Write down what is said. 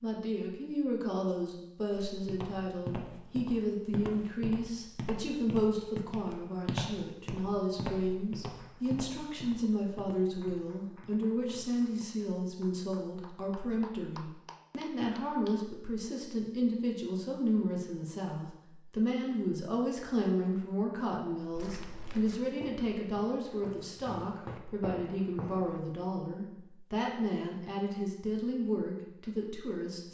Matteo, can you recall those verses entitled, He giveth the increase, that you composed for the choir of our church in Holly Springs? The instructions in my father's will, under which Sandy Seal has been sold, are peremptory. And that harmless but persistent individual so numerous in the South, the man who is always clamoring for more cotton mills, and is ready to take $1's worth of stock, provided he can borrow the dollar, that man added his deadly work to the tourist's